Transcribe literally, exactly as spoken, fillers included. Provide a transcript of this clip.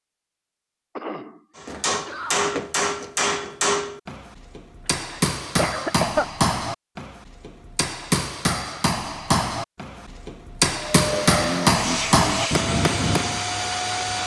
(no speech)